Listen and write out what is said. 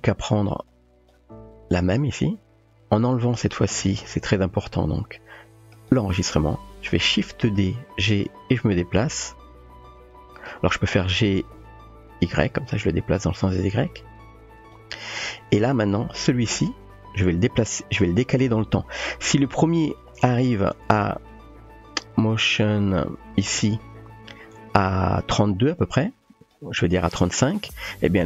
qu'à prendre la même ici, en enlevant cette fois-ci, c'est très important donc, l'enregistrement. Je fais Shift D, G et je me déplace. Alors je peux faire G, Y, comme ça je le déplace dans le sens des Y. Et là maintenant, celui-ci, je vais le déplacer, je vais le décaler dans le temps. Si le premier arrive à motion ici à 32 à peu près, je veux dire à 35, eh bien